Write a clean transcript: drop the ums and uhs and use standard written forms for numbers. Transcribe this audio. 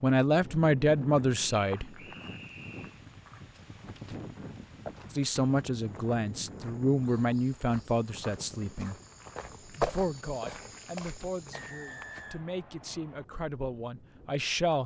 When I left my dead mother's side, see so much as a glance the room where my newfound father sat sleeping. Before God, and before this room, to make it seem a credible one, I shall